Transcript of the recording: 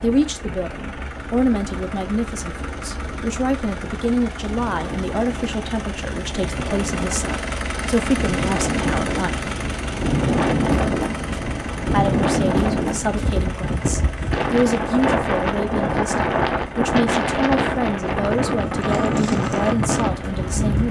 They reached the building, ornamented with magnificent fruits, which ripen at the beginning of July in the artificial temperature which takes the place of the sun, so frequently absent in our climate. Added Mercedes with a supplicating glance. There is a beautiful Arabian custom, which makes eternal friends of those who have together eaten bread and salt under the same roof.